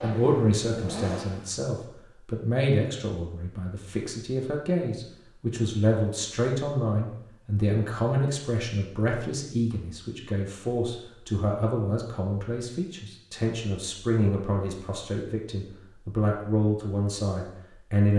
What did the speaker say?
an ordinary circumstance in itself, but made extraordinary by the fixity of her gaze, which was levelled straight on mine, and the uncommon expression of breathless eagerness which gave force to her otherwise commonplace features. Tension of springing upon his prostrate victim, the black rolled to one side, and in